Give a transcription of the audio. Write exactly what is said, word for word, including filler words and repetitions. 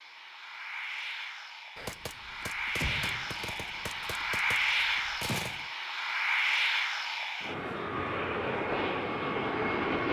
(no speech)